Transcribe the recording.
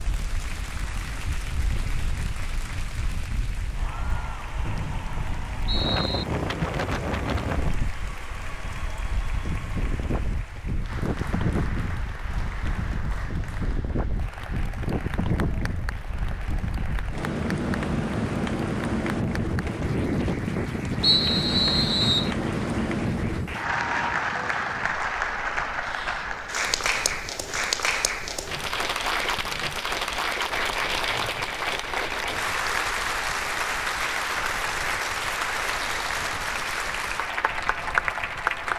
(no speech)